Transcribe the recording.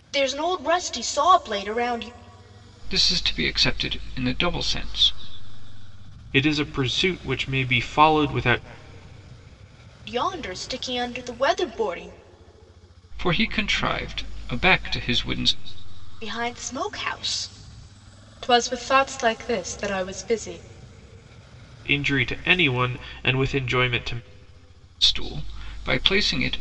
There's an old rusty saw blade around you. This is to be accepted in the double sense. It is a pursuit which may be followed without yonder sticking under the weatherboarding. For he contrived a back to his wooden behind the smokehouse. 'Twas with thoughts like this that I was busy. Injury to anyone, and with enjoyment to stool, by placing it